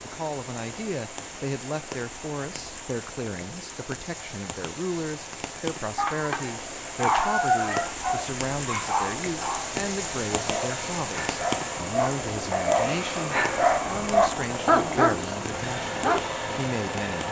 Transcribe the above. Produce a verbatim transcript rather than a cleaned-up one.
call of an idea, they had left their forests, their clearings, the protection of their rulers, their prosperity, their poverty, the surroundings of their youth, and the graves of their fathers, unknown to his imagination, only strangely very underpaid. He made many